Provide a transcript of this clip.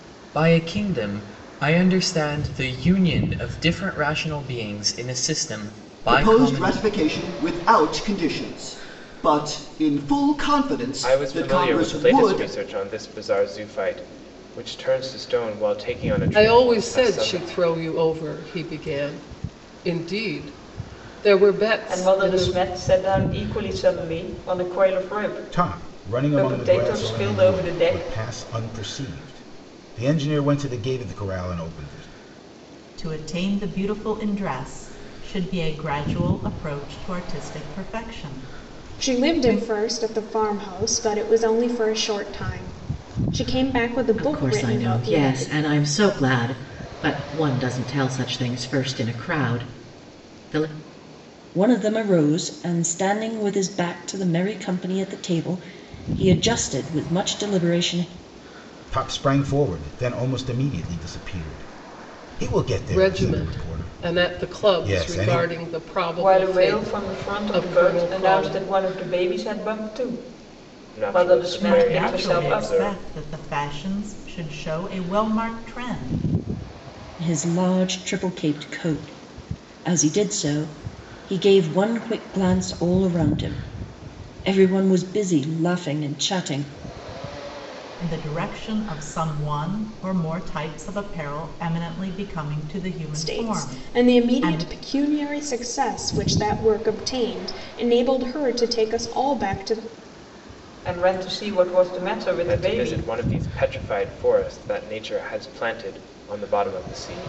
By a kingdom I understand the union of different rational beings in a system by proposed ratification without conditions, but in full confidence I was familiar with the latest research on this bizarre zoophyte, which turns to stone while taking on a tree. I always said she'd throw you over, he began. Indeed. There were bets. And Mother de Smet sat down equally suddenly on a coil of rope. Tom, running along the grass, spilled over the deck, would pass unperceived. The engineer went to the gate of the corral and opened it. To attain the beautiful in dress should be a gradual approach to artistic perfection. She lived at first at the farmhouse, but it was only for a short time. She came back with a book written about the... Of course I know, yes, and I'm so glad. But one doesn't tell such things first in a crowd. One of them arose, and standing with his back to the merry company at the table, he adjusted with much deliberation. Pop sprang forward, then almost immediately disappeared. He will get there, regiment, and at the clubs regarding the probable fate. While a wail from the front of the boat announced that one of the babies had bumped too. Mother de Smet picked herself up. Expect that the fashions should show a well-marked trend. His large triple-caped coat. As he did so, he gave one quick glance all around him. Everyone was busy laughing and chatting. In the direction of some one or more types of apparel eminently becoming to the human form. And the immediate pecuniary success which that work obtained enabled her to take us all back to the... And ran to see what was the matter with the baby. To visit one of these petrified forests that nature has planted on the bottom of the sea.